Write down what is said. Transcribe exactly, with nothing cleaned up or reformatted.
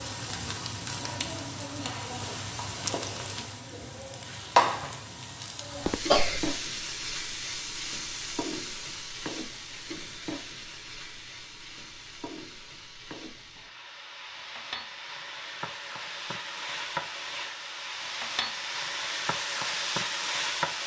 (no speech)